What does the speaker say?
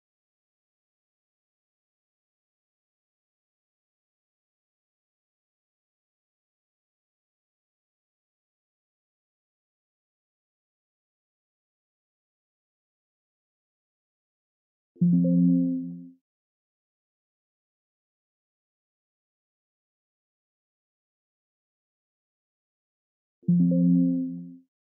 (no speech)